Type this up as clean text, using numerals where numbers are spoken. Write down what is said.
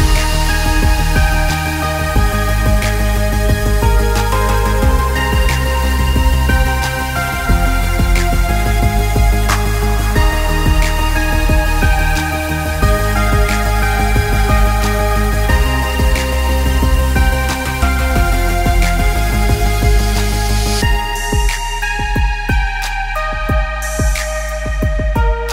(no speech)